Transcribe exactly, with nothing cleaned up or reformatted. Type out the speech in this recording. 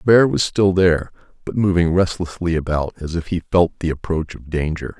Bear was still there, but moving restlessly about as if he felt the approach of danger.